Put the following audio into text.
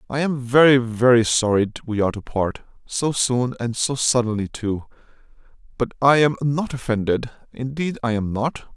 I am very, very sorry we are to part, so soon and so suddenly too. But I am not offended. Indeed, I am not.